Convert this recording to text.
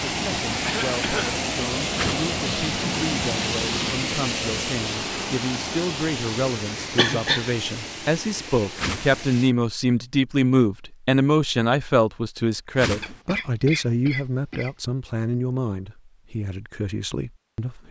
Well, John, salute the 2 degrees angle when you come to your king, giving still greater relevance to his observation. As he spoke, Captain Nemo seemed deeply moved. An emotion I felt was to his credit. "But I dare say you have mapped out some plan in your mind," he added courteously.